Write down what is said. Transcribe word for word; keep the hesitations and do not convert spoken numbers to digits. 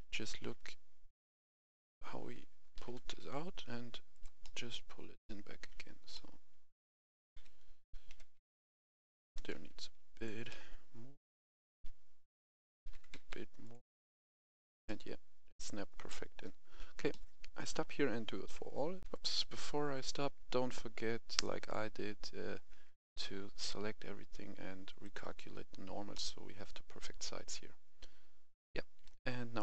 just look how we pulled this out and just pull it in back again. So there needs a bit more, a bit more, and yeah, it snapped perfect in. Okay, I stop here and do it for all. Oops, before I stop, don't forget, like I did, uh, to select everything and recalculate the normals so we have the perfect sides here. Yeah, and now